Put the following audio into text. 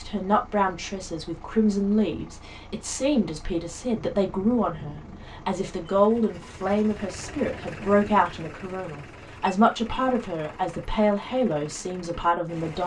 her nut-brown tresses with crimson leaves, it seemed, as Peter said, that they grew on her, as if the golden flame of her spirit had broke out in a corona, as much a part of her as the pale halo seems a part of the Madonna